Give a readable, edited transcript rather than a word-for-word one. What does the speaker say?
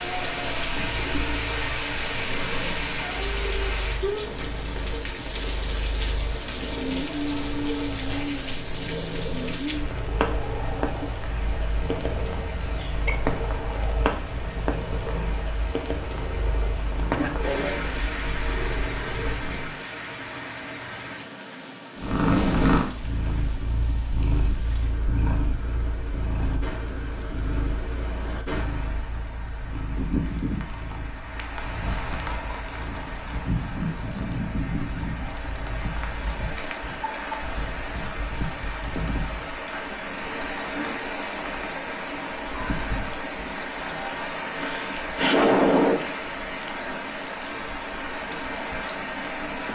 (no speech)